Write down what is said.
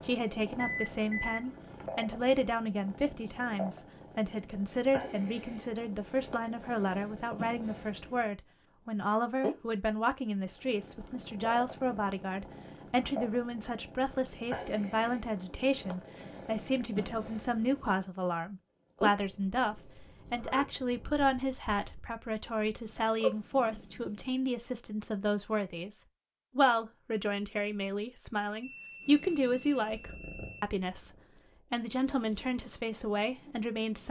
He had taken up the same pen, and laid it down again 50 times, and had considered and reconsidered the first line of her letter without writing the first word, when Oliver, who had been walking in the streets with Mr. Giles for a bodyguard, entered the room in such breathless haste and violent agitation as seemed to betoken some new cause of alarm, lathers and duff, and actually put on his hat preparatory to sallying forth to obtain the assistance of those worthies. "Well," rejoined Harry Maylie, smiling, "you can do as you like." Happiness. And the gentleman turned his face away and remained